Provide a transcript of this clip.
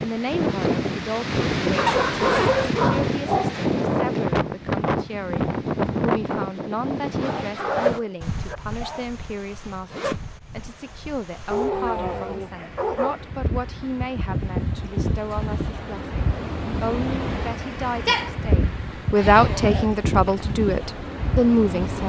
In the name of honor, Godolphin secured the assistance of several of the condottieri, whom he found none that he addressed unwilling to punish their imperious master, and to secure their own pardon from the Senate. Not but what he may have meant to bestow on us his blessing, only that he died next day, without taking the trouble to do it. Then moving